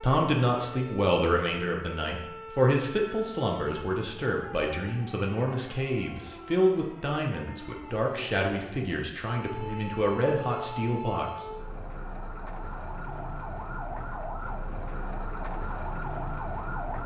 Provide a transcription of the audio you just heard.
Tom did not sleep well the remainder of the night, for his fitful slumbers were disturbed by dreams of enormous caves, filled with diamonds, with dark, shadowy figures trying to put him into a red-hot steel box.